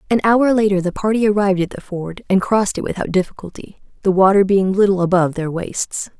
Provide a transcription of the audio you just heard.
An hour later, the party arrived at the ford and crossed it without difficulty, the water being little above their waists.